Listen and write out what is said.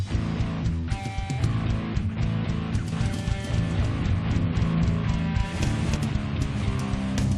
(no speech)